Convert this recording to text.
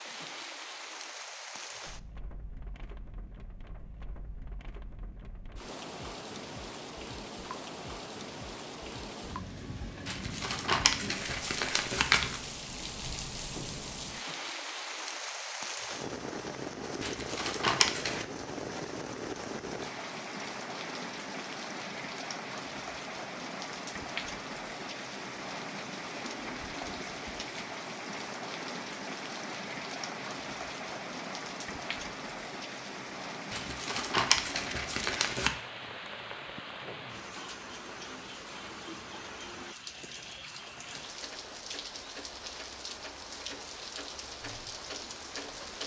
(no speech)